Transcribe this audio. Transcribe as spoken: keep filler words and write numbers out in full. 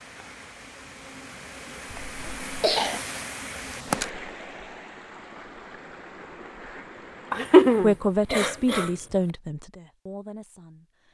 where Corvetto speedily stoned them to death. More than a son.